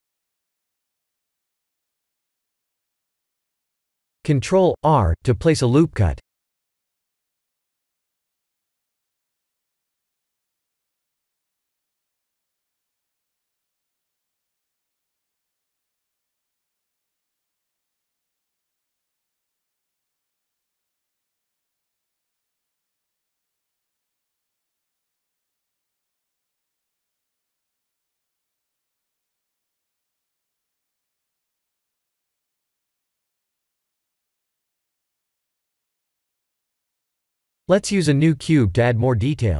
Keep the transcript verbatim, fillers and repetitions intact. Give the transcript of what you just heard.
Control R to place a loop cut. Let's use a new cube to add more detail.